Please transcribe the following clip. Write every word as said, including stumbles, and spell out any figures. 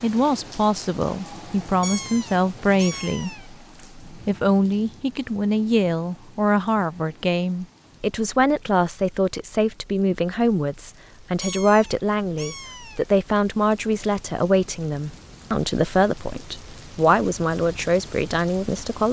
It was possible, he promised himself bravely. If only he could win a Yale or a Harvard game. It was when at last they thought it safe to be moving homewards and had arrived at Langley that they found Marjorie's letter awaiting them. On to the further point. Why was my Lord Shrewsbury dining with Mister Collins?